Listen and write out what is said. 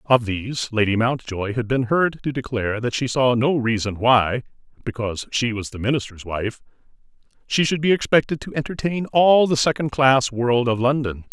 Of these, Lady Mountjoy had been heard to declare that she saw no reason why, because she was the minister's wife, she should be expected to entertain all the second-class world of London.